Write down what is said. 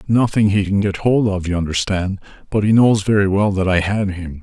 Nothing he can get hold of, you understand, but he knows very well that I had him.